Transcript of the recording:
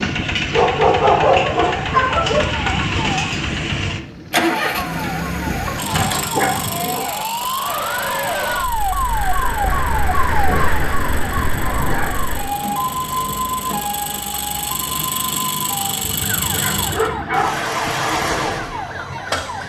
(no speech)